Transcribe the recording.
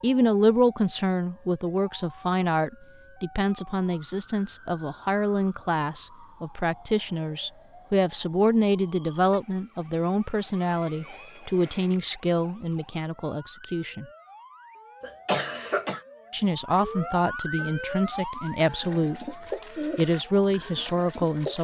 Even a liberal concern with the works of fine art depends upon the existence of a hireling class of practitioners who have subordinated the development of their own personality to attaining skill in mechanical execution. Perfection is often thought to be intrinsic and absolute. It is really historical and social.